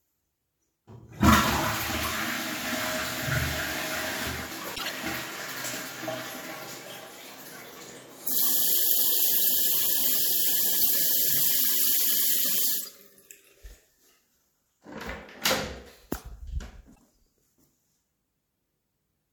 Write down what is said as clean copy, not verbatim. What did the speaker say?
(no speech)